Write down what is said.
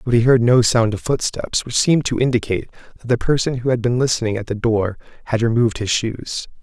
but he heard no sound of footsteps, which seemed to indicate that the person who had been listening at the door had removed his shoes.